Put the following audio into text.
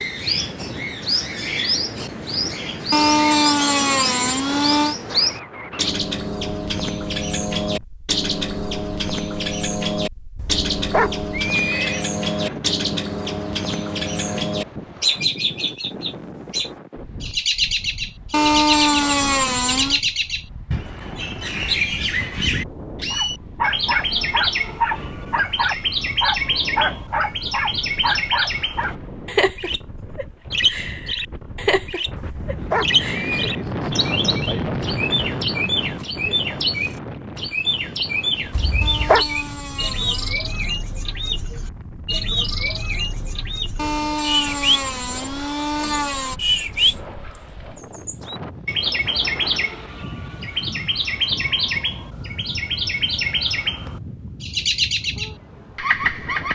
(no speech)